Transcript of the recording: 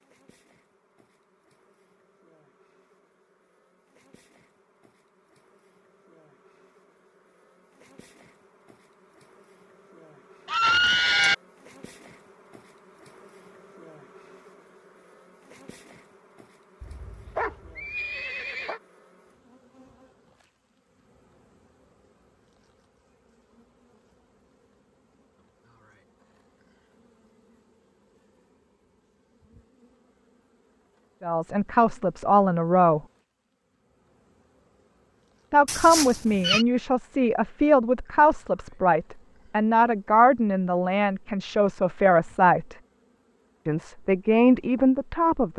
And cowslips all in a row. Now come with me, and you shall see a field with cowslips bright, and not a garden in the land can show so fair a sight. They gained even the top of the